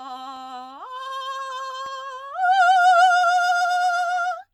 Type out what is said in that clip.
(no speech)